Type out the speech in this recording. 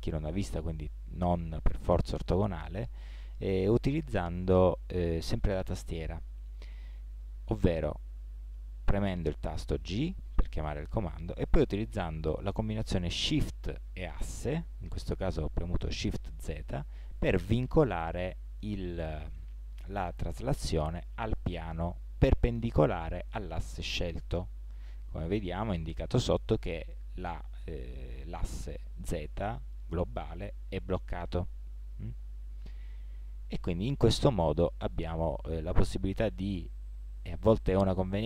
macchina una vista quindi non per forza ortogonale, utilizzando sempre la tastiera, ovvero premendo il tasto G per chiamare il comando e poi utilizzando la combinazione Shift e asse, in questo caso ho premuto Shift Z, per vincolare la traslazione al piano perpendicolare all'asse scelto. Come vediamo è indicato sotto che l'asse Z globale è bloccato. E quindi in questo modo abbiamo la possibilità di, e a volte è una convenienza